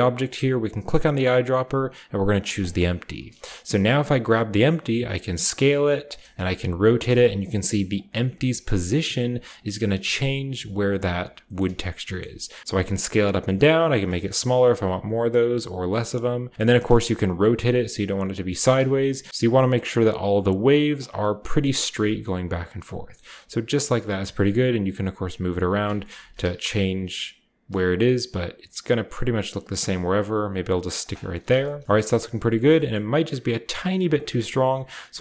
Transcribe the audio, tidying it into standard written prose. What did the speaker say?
object here, we can click on the eyedropper and we're going to choose the empty. So now if I grab the empty, I can scale it and I can rotate it, and you can see the empty's position is going to change where that wood texture is. So I can scale it up and down, I can make it smaller if I want more of those or less of them. And then of course you can rotate it so you don't want it to be sideways. So you want to make sure that all of the waves are pretty straight going back and forth. So just like that is pretty good, and you can of course move it around to change where it is, but it's gonna pretty much look the same wherever. Maybe I'll just stick it right there. All right, so that's looking pretty good, and it might just be a tiny bit too strong. So